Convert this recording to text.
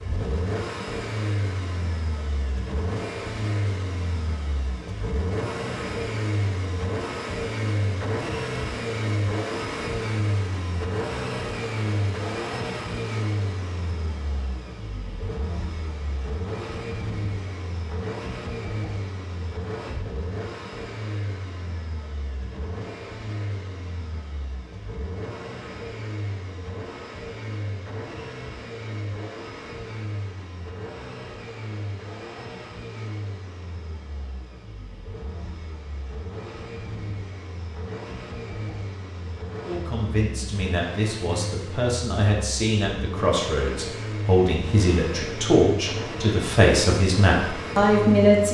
Convinced me that this was the person I had seen at the crossroads, holding his electric torch to the face of his map. 5 minutes